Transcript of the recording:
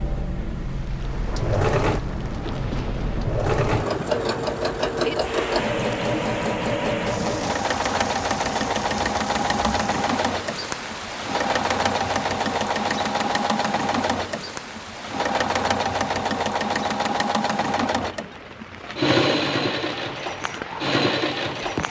(no speech)